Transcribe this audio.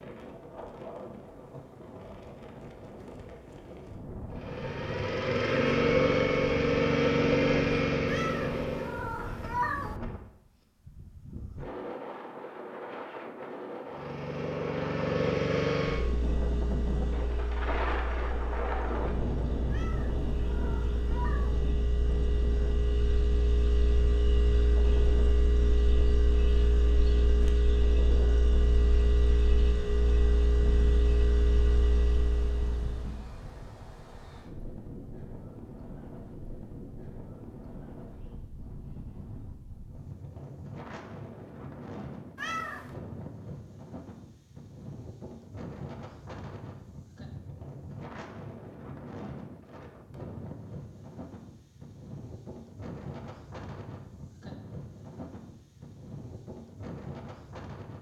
(no speech)